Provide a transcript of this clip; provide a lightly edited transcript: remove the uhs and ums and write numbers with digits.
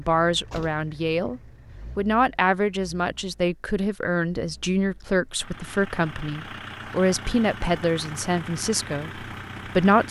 bars around Yale would not average as much as they could have earned as junior clerks with the fur company or as peanut peddlers in San Francisco, but not